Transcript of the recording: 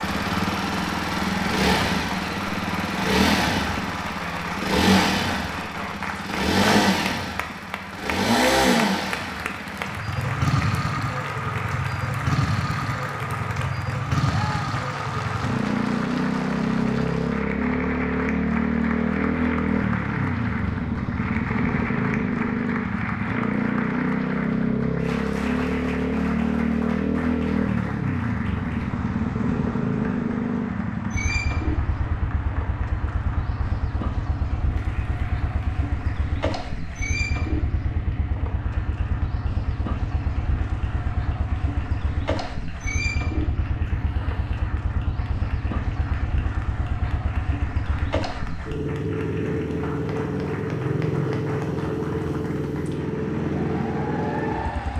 (no speech)